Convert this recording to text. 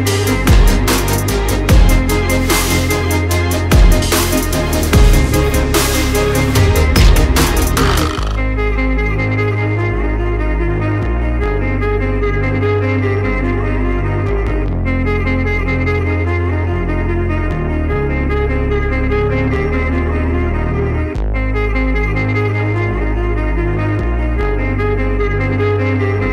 (no speech)